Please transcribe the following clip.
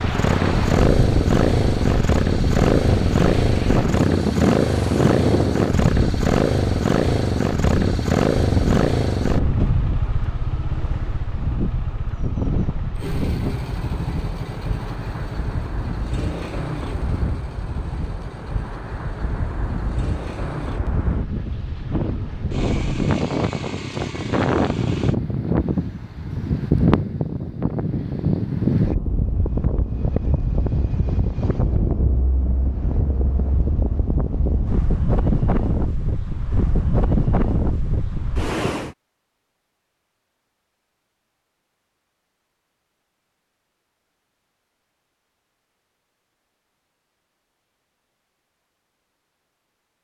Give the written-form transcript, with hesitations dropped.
(no speech)